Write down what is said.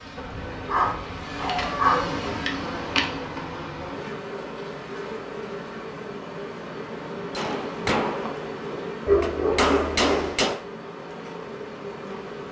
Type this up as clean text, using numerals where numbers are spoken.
(no speech)